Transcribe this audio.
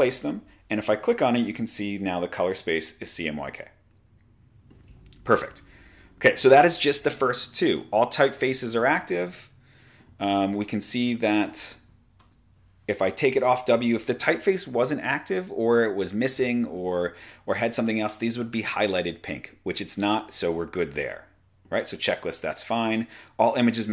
place them. And if I click on it, you can see now the color space is CMYK. Perfect. Okay, so that is just the first two. All typefaces are active. We can see that if I take it off W, if the typeface wasn't active or it was missing or had something else, these would be highlighted pink, which it's not, so we're good there. Right? So checklist, that's fine. All images